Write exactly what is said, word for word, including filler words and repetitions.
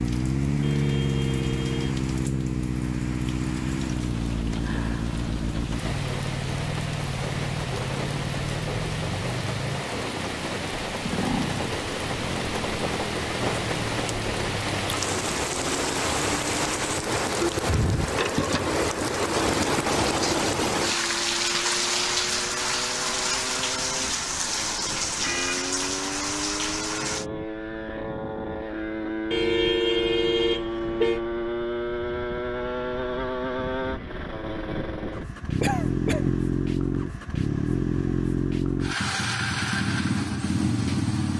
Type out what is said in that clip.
(no speech)